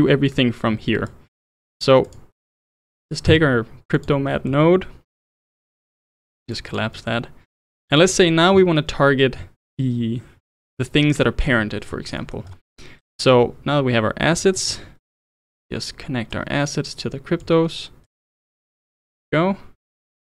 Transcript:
do everything from here. So let's take our Cryptomat node, just collapse that. And let's say now we want to target the things that are parented, for example. So now that we have our assets, just connect our assets to the cryptos. Go.